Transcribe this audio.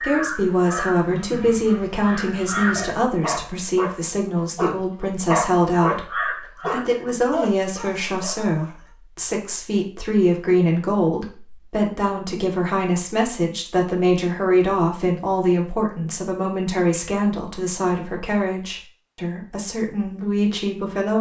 Scaresby was, however, too busy in recounting his news to others to perceive the signals the old princess held out, and it was only as her chasseur, 6 feet 3 of green and gold, bent down to give her Highness message that the Major hurried off in all the importance of a momentary scandal to the side of her carriage. A certain Luigi Bufalone